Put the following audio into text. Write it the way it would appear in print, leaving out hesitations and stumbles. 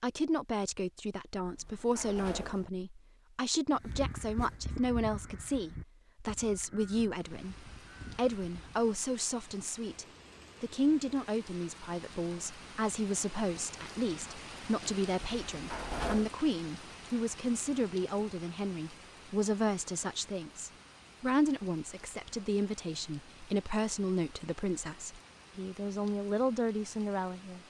I could not bear to go through that dance before so large a company. I should not object so much if no one else could see. That is, with you, Edwin. Edwin, oh, so soft and sweet. The king did not open these private balls, as he was supposed, at least, not to be their patron, and the queen, who was considerably older than Henry, was averse to such things. Brandon at once accepted the invitation in a personal note to the princess. There's only a little dirty Cinderella here.